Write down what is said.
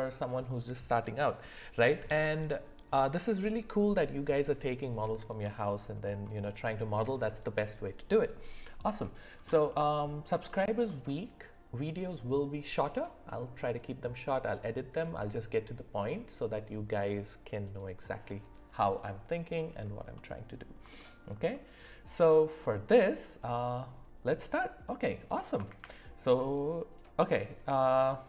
someone who's just starting out, right? And this is really cool that you guys are taking models from your house and then, you know, trying to model. That's the best way to do it. Awesome. So subscribers week videos will be shorter. I'll try to keep them short. I'll edit them. I'll just get to the point so that you guys can know exactly how I'm thinking and what I'm trying to do. Okay, so for this, let's start. Okay, awesome. So okay,